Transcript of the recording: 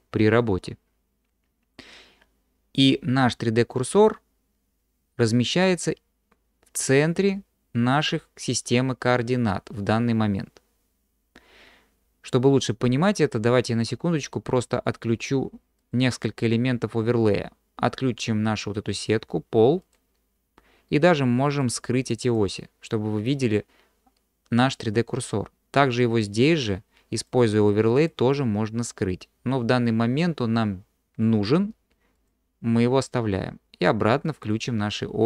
при работе. И наш 3D-курсор размещается в центре наших системы координат в данный момент. Чтобы лучше понимать это, давайте я на секундочку просто отключу несколько элементов оверлея. Отключим нашу вот эту сетку, пол, и даже можем скрыть эти оси, чтобы вы видели наш 3D-курсор. Также его здесь же, используя оверлей, тоже можно скрыть. Но в данный момент он нам нужен, мы его оставляем. И обратно включим наши